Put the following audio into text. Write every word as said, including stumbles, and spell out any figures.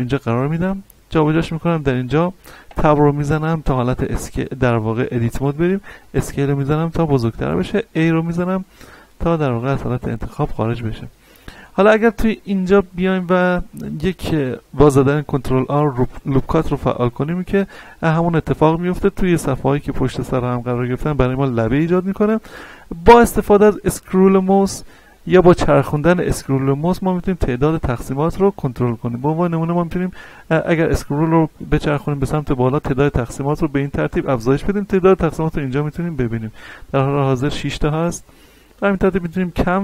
اینجا قرار میدم، جابجاش میکنم، در اینجا تب رو میزنم تا حالت اسکیل، در واقع ادیت مود بریم، اسکیل رو میزنم تا بزرگتر بشه، ای رو میزنم تا در واقع از حالت انتخاب خارج بشه. حالا اگر توی اینجا بیایم و یک با زدن کنترل آر لوپ کات رو فعال کنیم که همون اتفاق میفته، توی صفحه هایی که پشت سر هم قرار گرفتن برای ما لبه ایجاد میکنه. با استفاده از اسکرول موس یا با چرخوندن اسکرول موس ما میتونیم تعداد تقسیمات رو کنترل کنیم. به عنوان نمونه ما میتونیم اگر اسکرول رو بچرخونیم به سمت بالا تعداد تقسیمات رو به این ترتیب افزایش بدیم. تعداد تقسیمات رو اینجا میتونیم ببینیم، در حال حاضر شش تا هست. همین ترتیب میتونیم کم